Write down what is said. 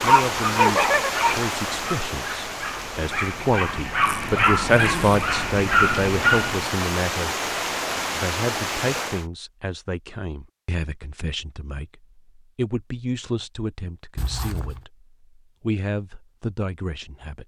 Many of them use false expressions as to the quality, but were satisfied to state that they were helpless in the matter. They had to take things as they came. We have a confession to make. It would be useless to attempt concealment. We have the digression habit.